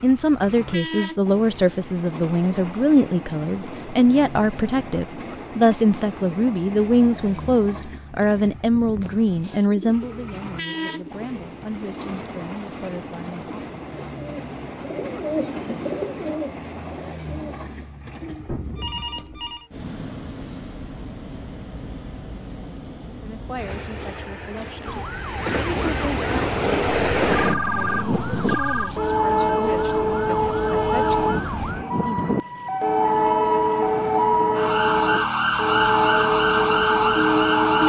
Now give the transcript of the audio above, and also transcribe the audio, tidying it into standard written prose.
In some other cases, the lower surfaces of the wings are brilliantly colored, and yet are protective. Thus, in Thecla ruby, the wings, when closed, are of an emerald green and resemble the young leaves of the bramble on which in spring this butterfly may fall. And acquire through sexual selection. Mrs. Chalmers expressed a wish to look at vegetable.